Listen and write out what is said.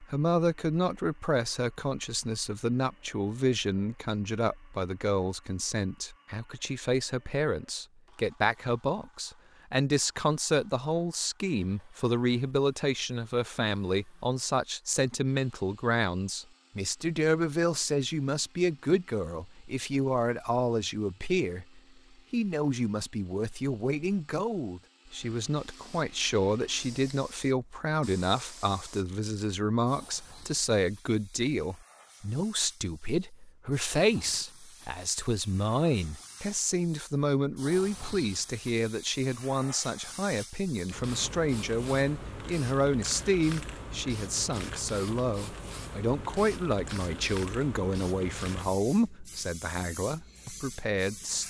Her mother could not repress her consciousness of the nuptial vision conjured up by the girl's consent. How could she face her parents, get back her box, and disconcert the whole scheme for the rehabilitation of her family on such sentimental grounds? Mr. d'Urberville says you must be a good girl if you are at all as you appear. He knows you must be worth your weight in gold. She was not quite sure that she did not feel proud enough, after the visitor's remarks, to say a good deal. No, stupid. Her face, as 'twas mine. Tess seemed for the moment really pleased to hear that she had won such high opinion from a stranger when, in her own esteem, she had sunk so low. I don't quite like my children going away from home, said the haggler, prepared